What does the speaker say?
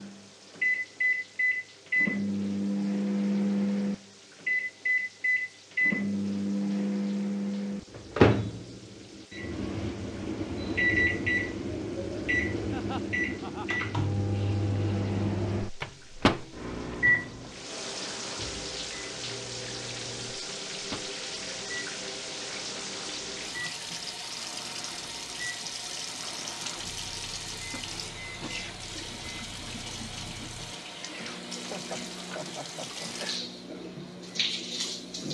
(no speech)